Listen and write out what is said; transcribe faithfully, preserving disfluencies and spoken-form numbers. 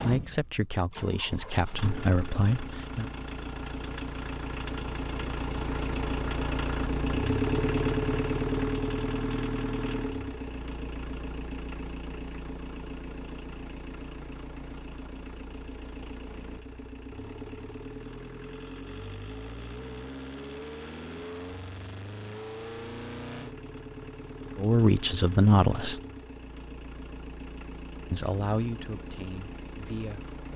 "I accept your calculations, Captain," I replied. Lower reaches of the Nautilus allow you to obtain via